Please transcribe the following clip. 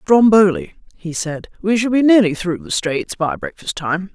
"Stromboli," he said. "We shall be nearly through the Straits by breakfast time."